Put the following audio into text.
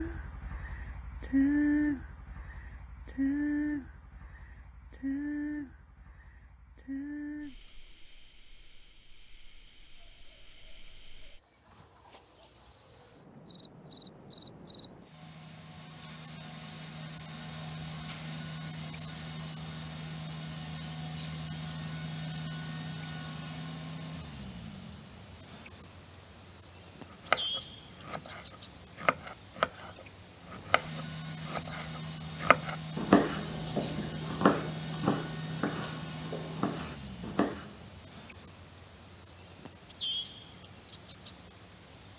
(no speech)